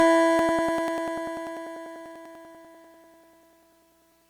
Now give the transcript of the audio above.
(no speech)